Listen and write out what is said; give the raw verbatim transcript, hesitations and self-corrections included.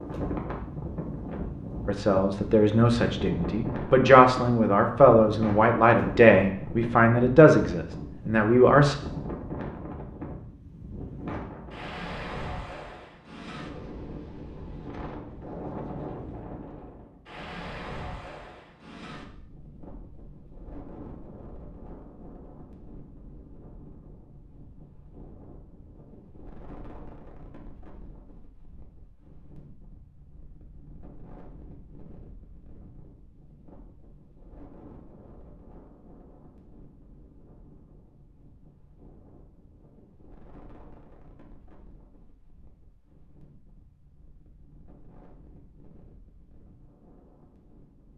ourselves that there is no such dignity, but jostling with our fellows in the white light of day, we find that it does exist, and that we are